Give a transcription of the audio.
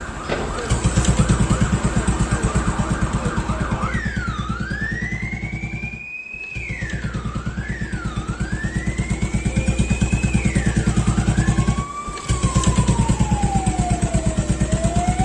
(no speech)